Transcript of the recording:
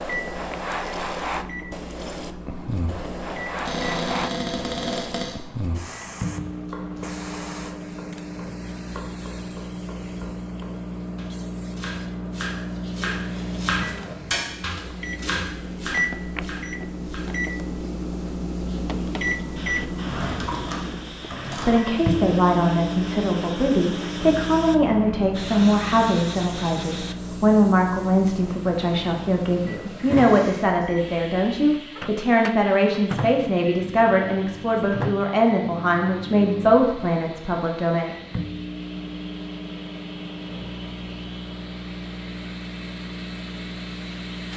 But in case they ride on their considerable booty, they commonly undertake some more hazardous enterprises, one remarkable instance of which I shall here give you. You know what the setup is there, don't you? The Terran Federation Space Navy discovered and explored both Uller and Niflheim, which made both planets public domain.